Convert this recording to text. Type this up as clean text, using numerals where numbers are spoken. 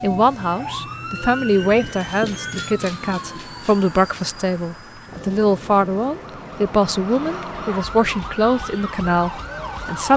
In one house, the family waved their hands to Kit and Kat from the breakfast table, and a little farther on they passed a woman who was washing clothes in the canal, and